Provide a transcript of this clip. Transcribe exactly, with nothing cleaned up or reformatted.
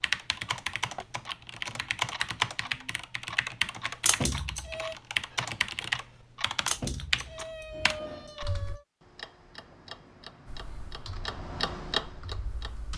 (no speech)